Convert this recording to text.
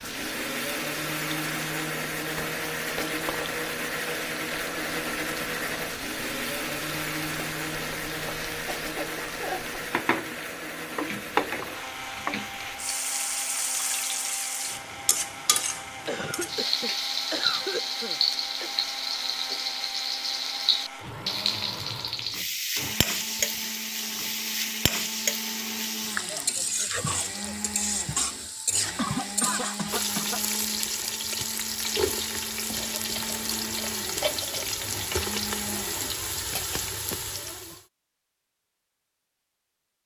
(no speech)